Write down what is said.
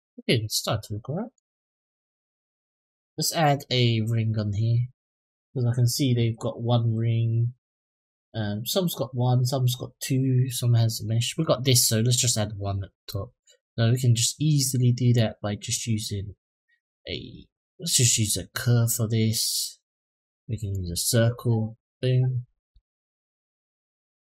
Okay, let's start to record. Let's add a ring gun here, because I can see they've got one ring. Some's got one, some's got two, some has a mesh. We got this, so let's just add one at the top. Now we can just easily do that by just using let's just use a curve for this. We can use a circle, boom.